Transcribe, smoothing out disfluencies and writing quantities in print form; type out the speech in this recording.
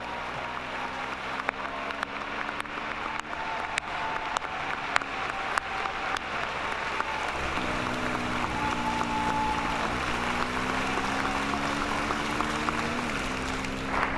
(no speech)